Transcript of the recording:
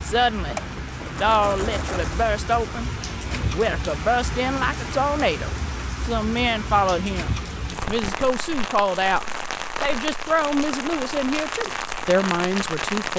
Suddenly, the door literally burst open, and Whitaker burst in like a tornado. Some men followed him. Mrs. Cosu called out, "They've just thrown Mrs. Lewis in here, too." Their minds were too full